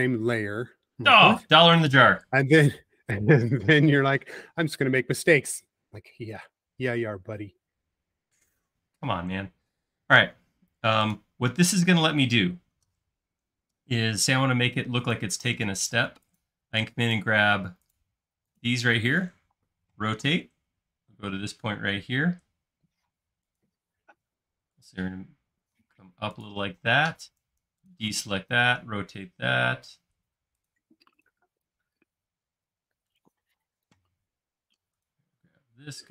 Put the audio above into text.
layer. Oh, $1 in the jar. And then you're like, I'm just going to make mistakes. Like, yeah, you are, buddy. Come on, man. All right. What this is going to let me do is say I want to make it look like it's taken a step. I can come in and grab these right here, rotate, go to this point right here. So we're going to come up a little like that, deselect that, rotate that. This